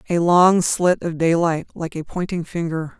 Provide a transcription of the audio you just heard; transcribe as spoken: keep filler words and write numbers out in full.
a long slit of daylight like a pointing finger.